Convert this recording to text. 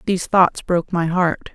These thoughts broke my heart.